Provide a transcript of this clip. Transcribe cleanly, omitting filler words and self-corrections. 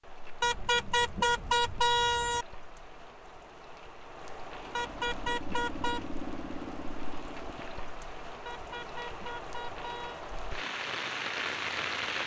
(no speech)